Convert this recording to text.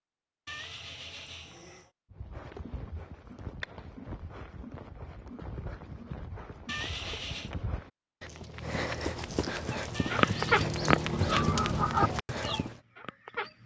(no speech)